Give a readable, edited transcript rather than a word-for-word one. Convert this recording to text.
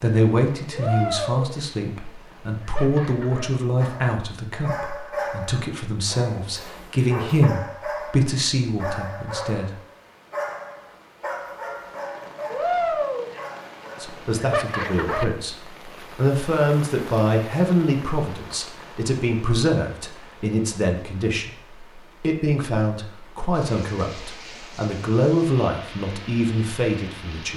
Then they waited till he was fast asleep and poured the water of life out of the cup and took it for themselves, giving him bitter seawater instead. So there's that of the real prince, and affirmed that by heavenly providence it had been preserved in its then condition, it being found quite uncorrupt, and the glow of life not even faded from the